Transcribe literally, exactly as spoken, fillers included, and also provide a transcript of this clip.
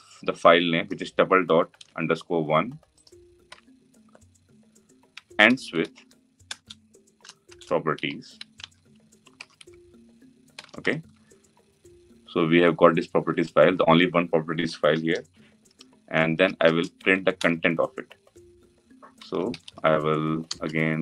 the file name, which is tuple dot underscore one, ends with properties. Okay. So we have got this properties file, the only one properties file here. And then I will print the content of it. So I will again